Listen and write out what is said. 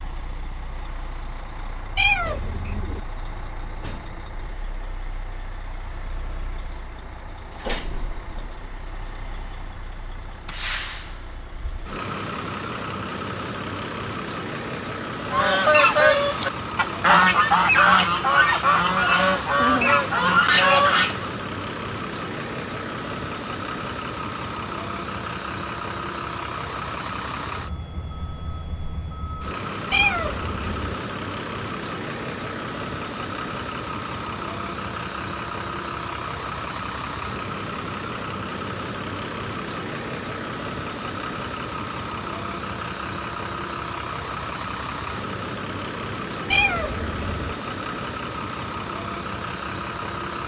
(no speech)